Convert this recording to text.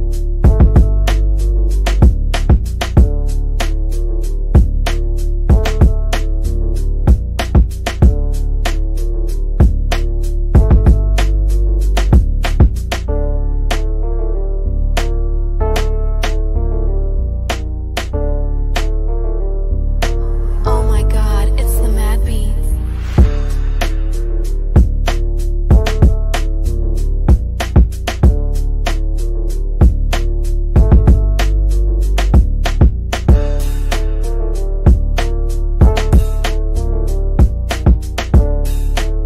(no speech)